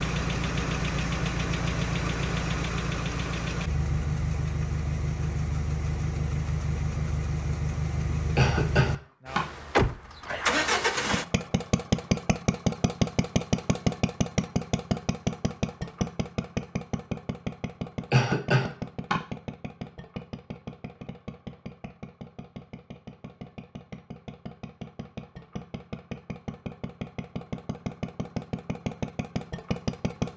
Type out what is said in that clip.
(no speech)